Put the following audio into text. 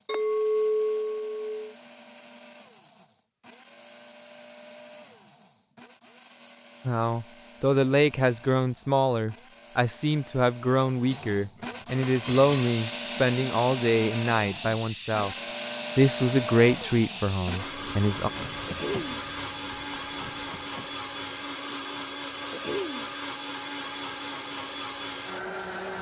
Now, though the lake has grown smaller, I seem to have grown weaker, and it is lonely spending all day and night by oneself. This was a great treat for Hans, and his